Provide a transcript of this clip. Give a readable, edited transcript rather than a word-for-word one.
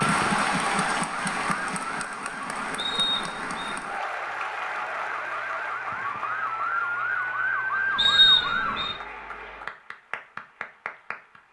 (no speech)